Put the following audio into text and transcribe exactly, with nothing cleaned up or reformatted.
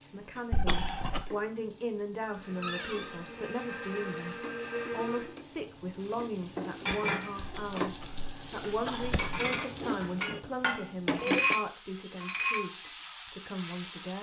mechanically, winding in and out among the people, but never seeing them, almost sick with longing for that one half hour, that one brief space of time when she clung to him until her heart beat against his, to come once again.